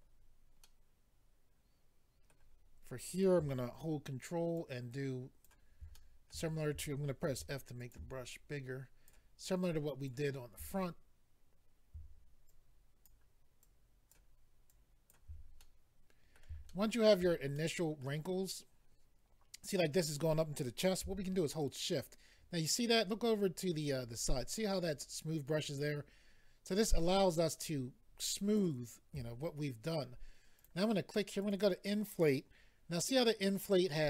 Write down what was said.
For here, I'm going to hold control and do similar to, I'm going to press F to make the brush bigger, similar to what we did on the front. Once you have your initial wrinkles, see like this is going up into the chest, what we can do is hold shift. Now you see that? Look over to the side. See how that smooth brush is there? So this allows us to smooth, you know, what we've done. Now I'm going to click here. I'm going to go to inflate. Now see how the inflate has